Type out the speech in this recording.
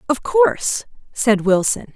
"Of course," said Wilson.